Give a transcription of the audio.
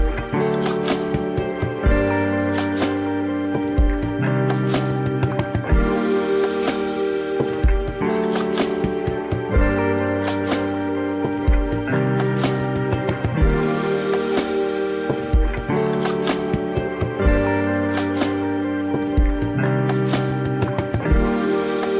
(no speech)